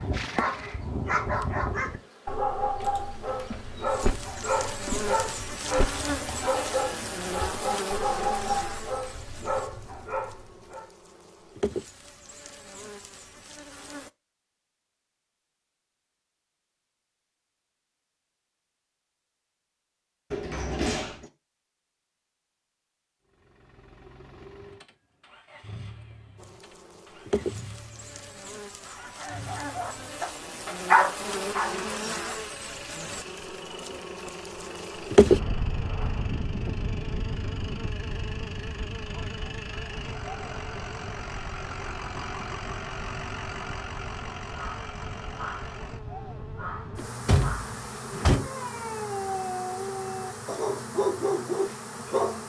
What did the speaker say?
(no speech)